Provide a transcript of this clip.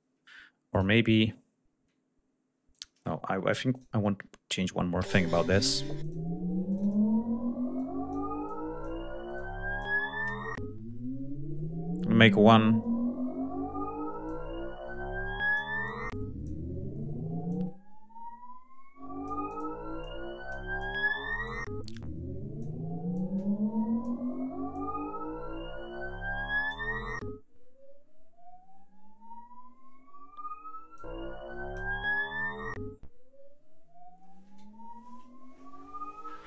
Or maybe... No, I think I want to change one more thing about this. Make one.